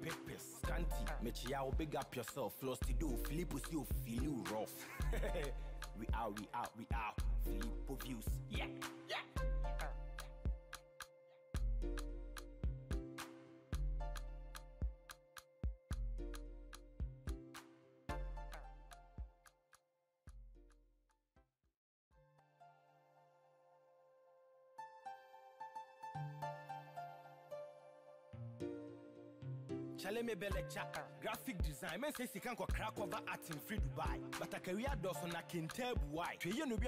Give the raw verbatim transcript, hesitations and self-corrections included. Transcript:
pepes, scanty. Mechia, big up yourself, floss to do. Filippo, you feel you rough. We are, we are, we are. Filippo views, yeah, yeah. Chale me be lecture, graphic design. Men say she can go crack over art in free Dubai. But a career does on a kintab why.